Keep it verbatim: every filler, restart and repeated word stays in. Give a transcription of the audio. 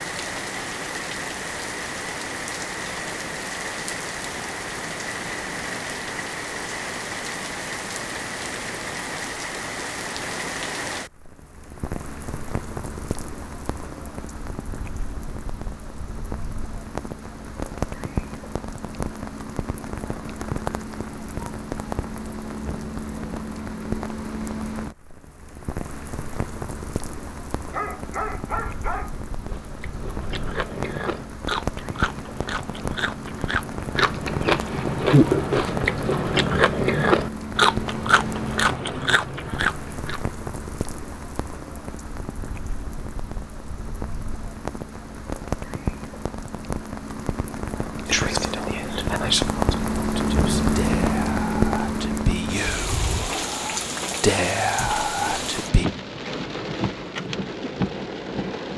Drifted in the end, and I suppose I want to do so. Dare to be you. Dare to be